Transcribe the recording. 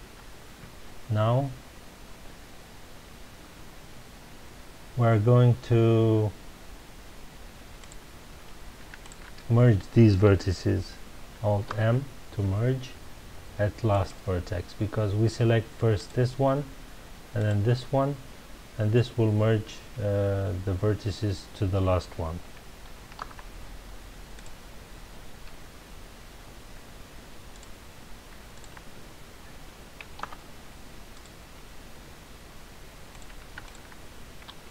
Now we're going to merge these vertices. Alt M to merge at last vertex, because we select first this one and then this one, and this will merge the vertices to the last one.